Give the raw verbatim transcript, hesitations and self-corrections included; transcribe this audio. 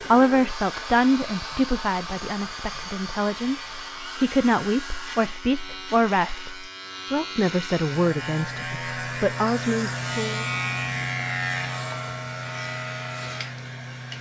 Oliver felt stunned and stupefied by the unexpected intelligence. He could not weep, or speak, or rest. Ralph never said a word against him, but Osmond told...